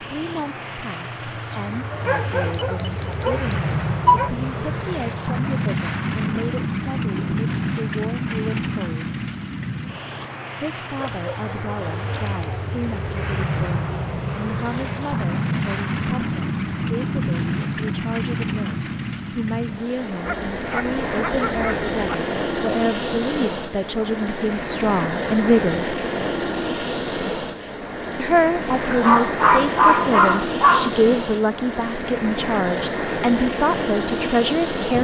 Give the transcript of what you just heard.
3 months passed, and, as the old woman kept living there, the queen took the egg from her bosom and laid it snugly amidst the warm woolen folds. His father, Abdallah, died soon after he was born, and Muhammad's mother, according to custom, gave the baby into the charge of a nurse, who might rear him in the free, open air of the desert, where Arabs believed that children became strong and vigorous. Her, as her most faithful servant, she gave the lucky basket in charge, and besought her to treasure it carefully